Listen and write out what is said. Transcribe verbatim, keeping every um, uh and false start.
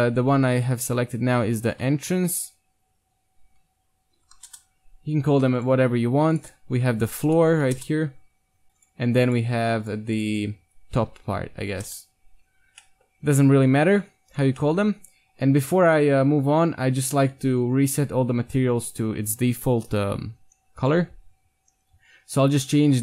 Uh, the one I have selected now is the entrance. You can call them whatever you want. We have the floor right here. And then we have the top part, I guess. Doesn't really matter how you call them. And before I uh, move on, I just like to reset all the materials to its default um, color. So I'll just change